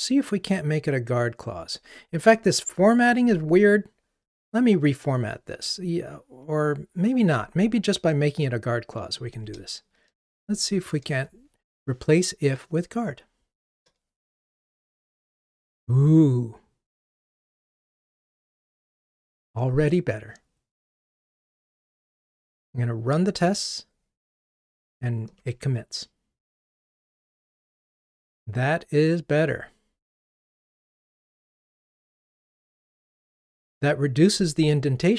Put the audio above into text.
see if we can't make it a guard clause. In fact, this formatting is weird. Let me reformat this. Yeah, or maybe not. Maybe just by making it a guard clause, we can do this. Let's see if we can't replace if with guard. Ooh. Already better. I'm going to run the tests, and it commits. That is better. That reduces the indentation.